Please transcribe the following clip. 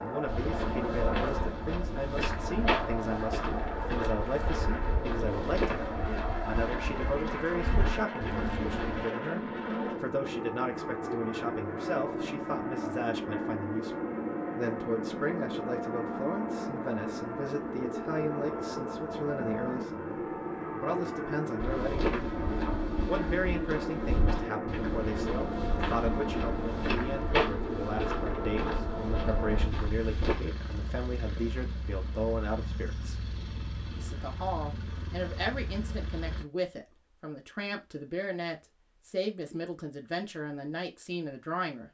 One of these, Peter made out a list of things I must see, things I must do, things I would like to see, things I would like to do. Another she devoted to various good shopping tips which we had given her, for though she did not expect to do any shopping herself, she thought Mrs. Ashe might find them useful. Then towards spring I should like to go to Florence and Venice and visit the Italian lakes and Switzerland in the early summer. But all this depends on your letting me. One very interesting thing was to happen before they sailed, the thought of which helped Katie and Wilbur through the last hard days, when the preparations were nearly complete and the family had leisure to feel dull and out of spirits. Peace at the Hall, and of every incident connected with it, from the tramp to the baronet, save Miss Middleton's adventure on the night scene in the drawing-room.